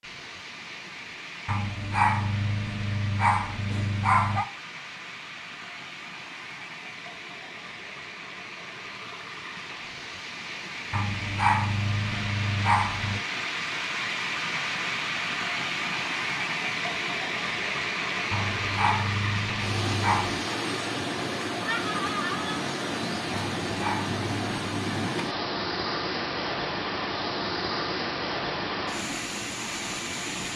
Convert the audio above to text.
(no speech)